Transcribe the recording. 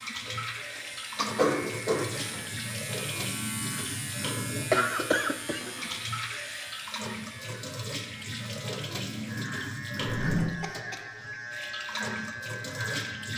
(no speech)